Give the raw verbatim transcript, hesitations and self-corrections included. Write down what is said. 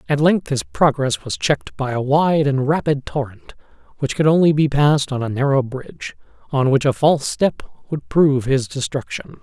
At length his progress was checked by a wide and rapid torrent, which could only be passed on a narrow bridge, on which a false step would prove his destruction.